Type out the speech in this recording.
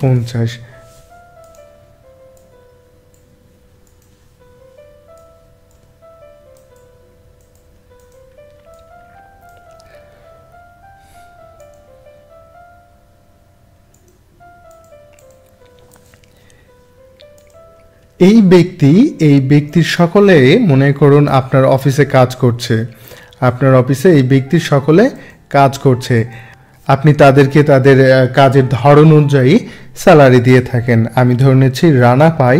50, এই ব্যক্তির সকলে মনে করুন আপনার অফিসে কাজ করছে, আপনার অফিসে এই ব্যক্তির সকলে কাজ করছে, আপনি তাদেরকে তাদের কাজের ধরন অনুযায়ী স্যালারি দিয়ে থাকেন। আমি ধরে নিচ্ছি রানা পাই